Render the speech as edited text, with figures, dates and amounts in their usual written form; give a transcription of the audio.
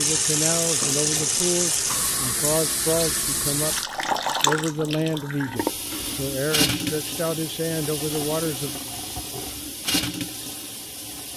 the canals and over the pools, and caused frogs to come up over the land of Egypt. So Aaron stretched out his hand over the waters of